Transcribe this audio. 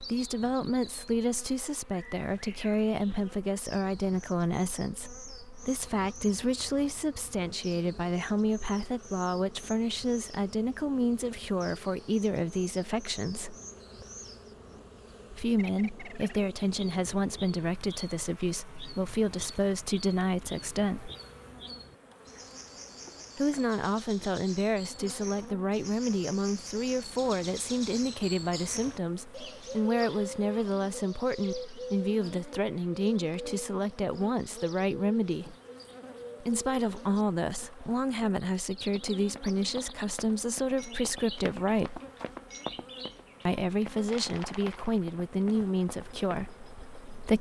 These developments lead us to suspect that Urticaria and pemphigus are identical in essence. This fact is richly substantiated by the homeopathic law, which furnishes identical means of cure for either of these affections. Few men, if their attention has once been directed to this abuse, will feel disposed to deny its extent. Who has not often felt embarrassed to select the right remedy among 3 or 4 that seemed indicated by the symptoms, and where it was nevertheless important, in view of the threatening danger, to select at once the right remedy? In spite of all this, long habit has secured to these pernicious customs a sort of prescriptive right by every physician to be acquainted with the new means of cure.